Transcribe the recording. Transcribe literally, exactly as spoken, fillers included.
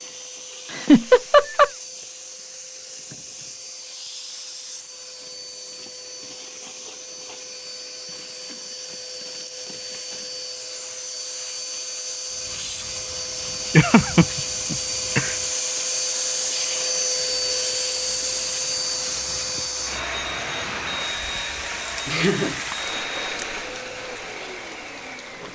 (no speech)